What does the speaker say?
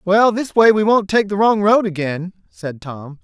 "Well, this way we won't take the wrong road again," said Tom.